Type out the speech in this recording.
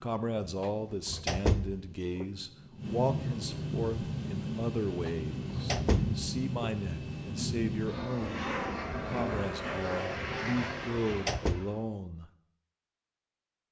Comrades all that stand and gaze, walk henceforth in other ways. See my neck and save your own. Comrades all, leave good alone.